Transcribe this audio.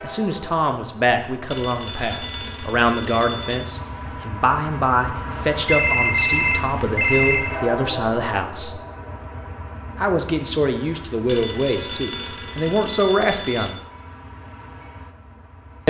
As soon as Tom was back, we cut along the path, around the garden fence, and by fetched up on the steep top of the hill the other side of the house. I was getting sort of used to the widow's ways, too, and they weren't so raspy on me.